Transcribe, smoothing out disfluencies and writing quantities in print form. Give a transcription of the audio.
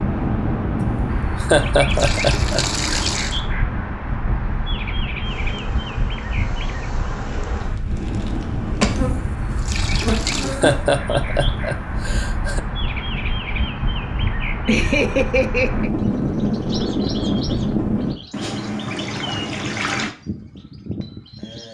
(no speech)